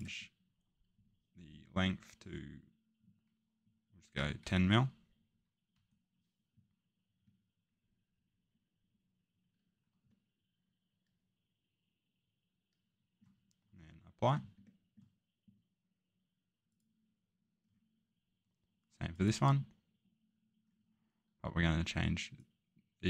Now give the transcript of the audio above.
change the length to, let's go 10 mil. And then apply. Same for this one, but we're going to change